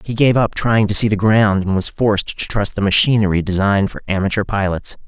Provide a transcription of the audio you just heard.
He gave up trying to see the ground and was forced to trust the machinery designed for amateur pilots.